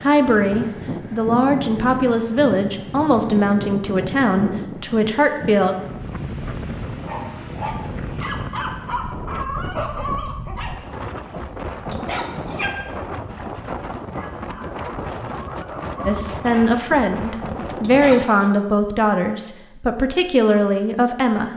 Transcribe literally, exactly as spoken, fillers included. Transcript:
Highbury, the large and populous village, almost amounting to a town, to which Hartfield then a friend, very fond of both daughters, but particularly of Emma.